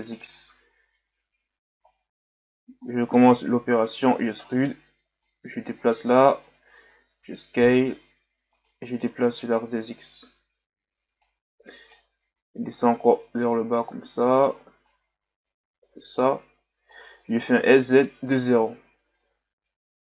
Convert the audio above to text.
X. Je commence l'opération usRud. Je déplace là, je scale, et je déplace sur l'axe des X. Je descends encore vers le bas comme ça. Je fais ça. Je fais un SZ de 0.